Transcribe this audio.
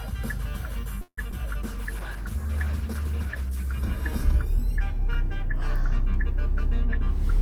(no speech)